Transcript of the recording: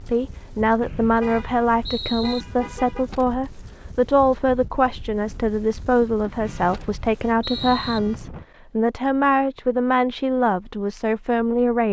see, now that the manner of her life to come was thus settled for her, that all further question as to the disposal of herself was taken out of her hands, and that her marriage with the man she loved was so firmly arranged.